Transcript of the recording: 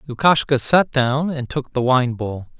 Lukashka sat down and took the wine bowl.